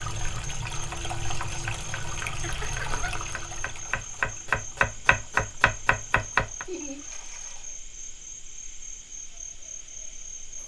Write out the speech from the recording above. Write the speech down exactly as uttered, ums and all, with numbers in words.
(no speech)